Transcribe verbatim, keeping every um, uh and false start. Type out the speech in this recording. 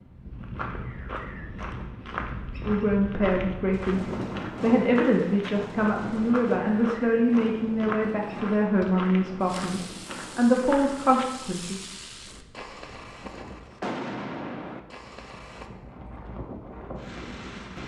We weren't cooperating. They had evidently just come up from the river and were slowly making their way back to their home on these bottoms, and the falls consequences.